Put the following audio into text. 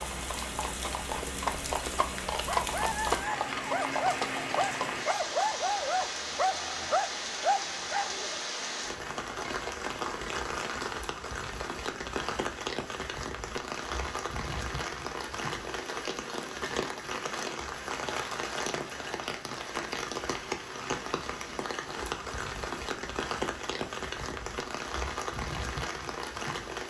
(no speech)